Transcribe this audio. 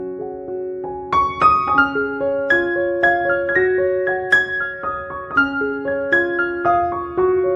(no speech)